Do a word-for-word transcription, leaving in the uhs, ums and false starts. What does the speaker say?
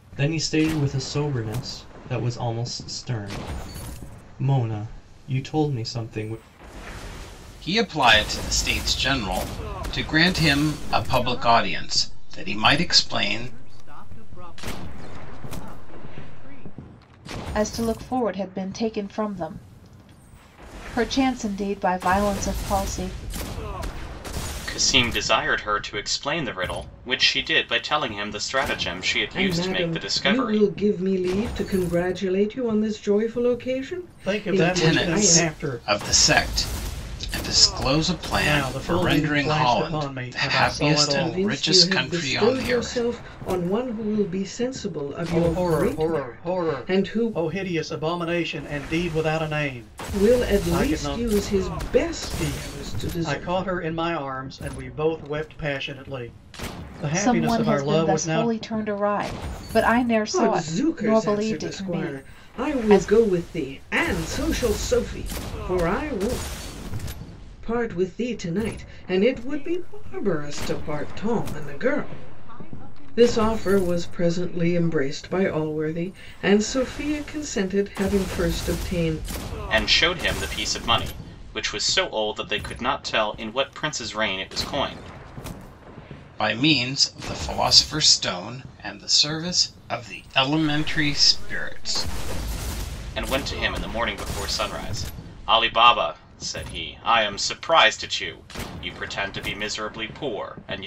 Then he stated with a soberness that was almost stern. Mona, you told me something. He applied to the States General to grant him a public audience, that he might explain. As to look forward had been taken from them. Perchance indeed by violence of palsy. Cassim desired her to explain the riddle, which she did by telling him the stratagem she had used and to madam, make the discovery. You will give me leave to congratulate you on this joyful occasion? Think of that tenets of the sect, and disclose a plan now, for rendering Holland the happiest and richest country on the earth. On one who will be sensible of oh, your horror, great horror, merit, horror, and who, oh hideous abomination and deed without a name, will at I least use his best feelings to deserve. I caught her in my arms, and we both wept passionately. The happiness Someone of our love was now fully turned awry, but I ne'er saw it, nor believed it to be. I will As go with thee, and so shall Sophie, for I won't part with thee tonight, and it would be barbarous to part Tom and the girl. This offer was presently embraced by Allworthy, and Sophia consented, having first obtained and showed him the piece of money, which was so old that they could not tell in what prince's reign it was coined. By means of the Philosopher's Stone and the service of the elementary spirits. And went to him in the morning before sunrise. Ali Baba, said he, I am surprised at you. You pretend to be miserably poor, and